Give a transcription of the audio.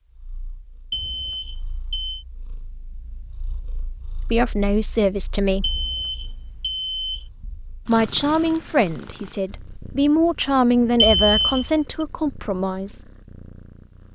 Be of no service to me. My charming friend, he said, be more charming than ever, consent to a compromise.